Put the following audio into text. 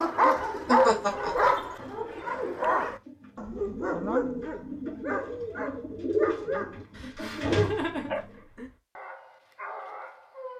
Tamam.